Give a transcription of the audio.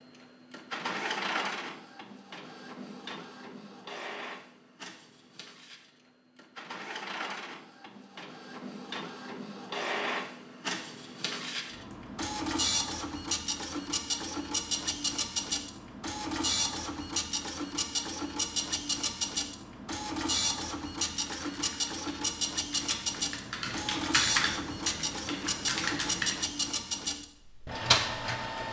(no speech)